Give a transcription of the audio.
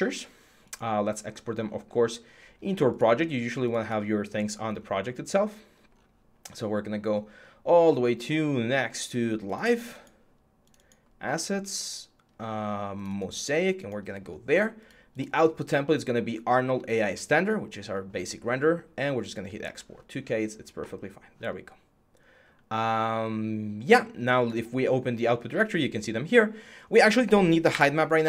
pictures. Let's export them, of course, into our project. You usually want to have your things on the project itself. So we're going to go all the way to next to live assets, mosaic, and we're going to go there. The output template is going to be Arnold AI Standard, which is our basic render, and we're just going to hit export. 2K, it's perfectly fine. There we go. Yeah, now if we open the output directory, you can see them here. We actually don't need the height map right now.